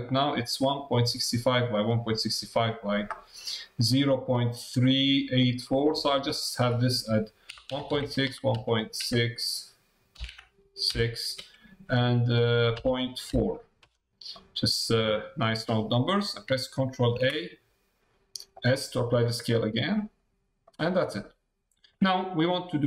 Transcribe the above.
Now it's 1.65 by 1.65 by 0.384. So I'll just have this at 1.6, 1.66, and 0.4. Just nice round numbers. I press Ctrl-A, S to apply the scale again, and that's it. Now we want to do